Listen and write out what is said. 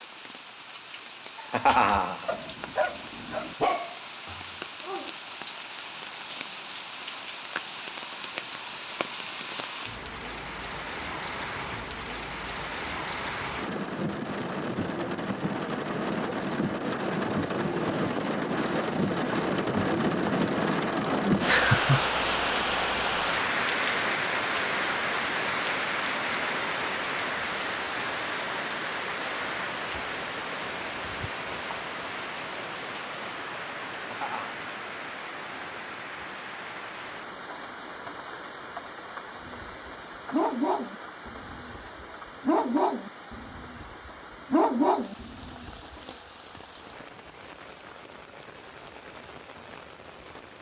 (no speech)